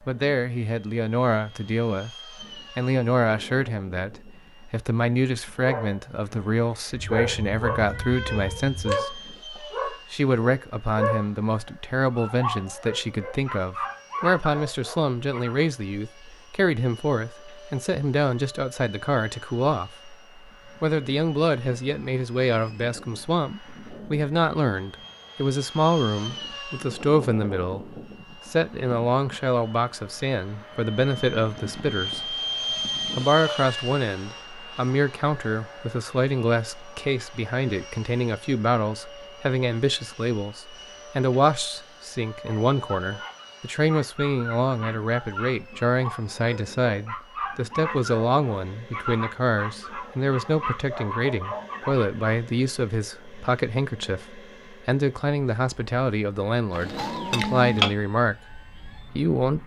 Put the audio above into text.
But there he had Leonora to deal with, and Leonora assured him that, if the minutest fragment of the real situation ever got through to my senses, she would wreak upon him the most terrible vengeance that she could think of. Whereupon Mr. Slum gently raised the youth, carried him forth, and set him down just outside the car to cool off. Whether the young blood has yet made his way out of Bascom Swamp, we have not learned. It was a small room, with a stove in the middle, set in a long shallow box of sand for the benefit of the spitters. A bar across one end, a mere counter with a sliding glass case behind it containing a few bottles having ambitious labels, and a wash sink in one corner. The train was swinging along at a rapid rate, jarring from side to side. The step was a long one between the cars, and there was no protecting grating. Toilet by the use of his pocket handkerchief, and declining the hospitality of the landlord, implied in the remark, "You won't